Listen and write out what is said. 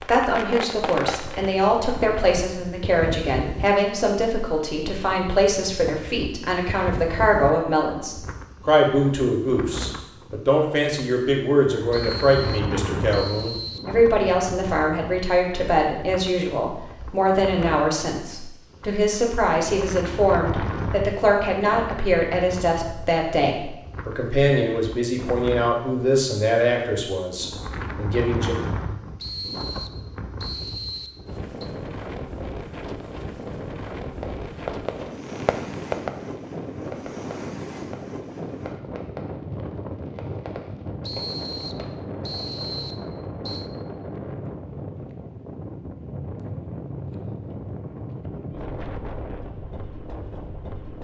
Seth unhitched the horse, and they all took their places in the carriage again, having some difficulty to find places for their feet on account of the cargo of melons. Cry boo to a goose, but don't fancy your big words are going to frighten me, Mr. Calhoun. Everybody else in the farm had retired to bed, as usual, more than an hour since. To his surprise, he was informed that the clerk had not appeared at his desk that day. Her companion was busy pointing out who this and that actress was, and giving